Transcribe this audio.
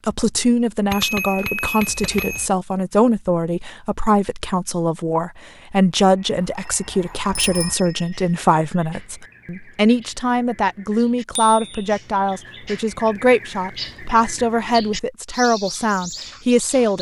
A platoon of the National Guard would constitute itself on its own authority a private council of war, and judge and execute a captured insurgent in 5 minutes. And each time that gloomy cloud of projectiles, which is called grapeshot, passed overhead with its terrible sound, he assailed